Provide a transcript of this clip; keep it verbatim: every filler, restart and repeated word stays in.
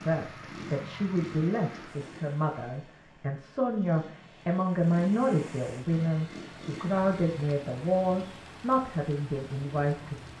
that, that she would be left with her mother and Sonia among a minority of women who crowded near the wall, not having been invited